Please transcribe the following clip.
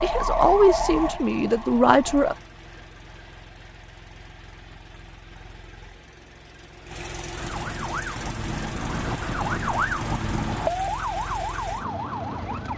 It has always seemed to me that the writer of...